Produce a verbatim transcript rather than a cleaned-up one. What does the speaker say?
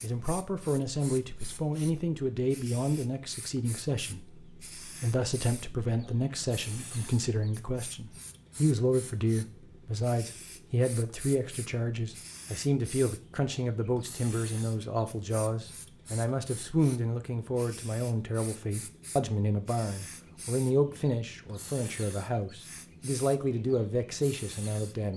It is improper for an assembly to postpone anything to a day beyond the next succeeding session, and thus attempt to prevent the next session from considering the question. He was loaded for deer. Besides, he had but three extra charges. I seemed to feel the crunching of the boat's timbers in those awful jaws, and I must have swooned in looking forward to my own terrible fate. Lodgment in a barn, or in the oak finish or furniture of a house, it is likely to do a vexatious amount of damage.